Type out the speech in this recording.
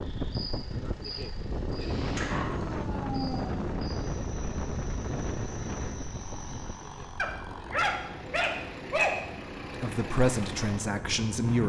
Of the present transactions in Europe.